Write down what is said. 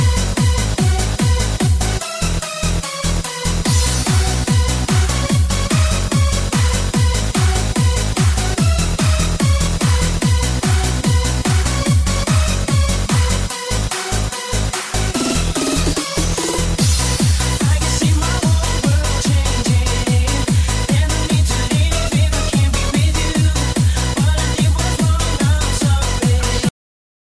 (no speech)